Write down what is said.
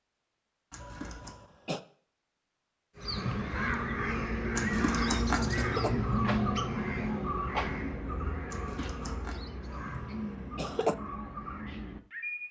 (no speech)